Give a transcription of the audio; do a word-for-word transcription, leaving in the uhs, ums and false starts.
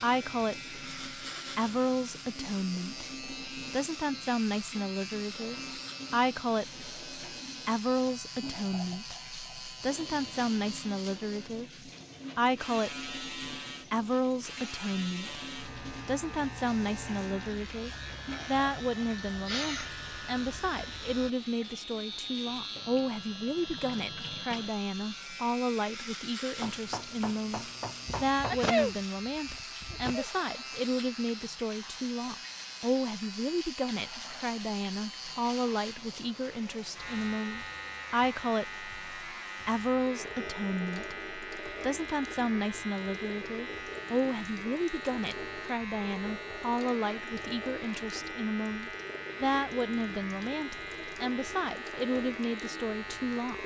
I call it Averil's Atonement. Doesn't that sound nice and alliterative? I call it Averil's Atonement. Doesn't that sound nice and alliterative? I call it Averil's Atonement. Doesn't that sound nice and alliterative? That wouldn't have been romantic. And besides, it would have made the story too long. Oh, have you really begun it? Cried Diana, all alight with eager interest in a moment. That wouldn't have been romantic. And besides, it would have made the story too long. Oh, have you really begun it? Cried Diana, all alight with eager interest in a moment. I call it Averil's Atonement. Doesn't that sound nice and alliterative? Oh, have you really begun it? Cried Diana, all alight with eager interest in a moment. That wouldn't have been romantic. And besides, it would have made the story too long.